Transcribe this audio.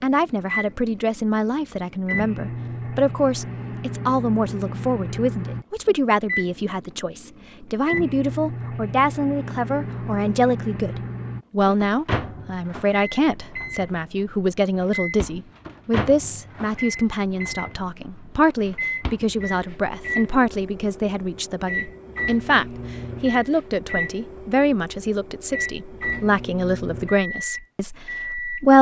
And I've never had a pretty dress in my life that I can remember. But of course, it's all the more to look forward to, isn't it? Which would you rather be if you had the choice? Divinely beautiful, or dazzlingly clever, or angelically good? Well now, I'm afraid I can't, said Matthew, who was getting a little dizzy. With this, Matthew's companion stopped talking, partly because she was out of breath, and partly because they had reached the buggy. In fact, he had looked at 20 very much as he looked at 60, lacking a little of the greyness. Well,